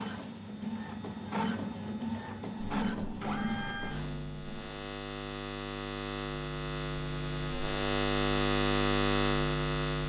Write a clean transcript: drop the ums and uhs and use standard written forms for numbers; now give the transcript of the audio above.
(no speech)